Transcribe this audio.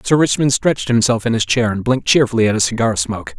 Sir Richmond stretched himself in his chair and blinked cheerfully at his cigar smoke.